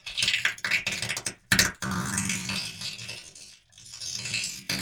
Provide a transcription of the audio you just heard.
(no speech)